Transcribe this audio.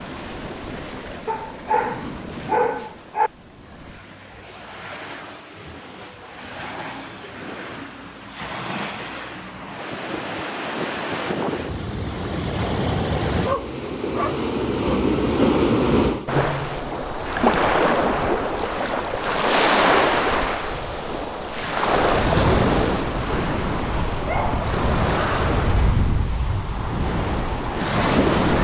(no speech)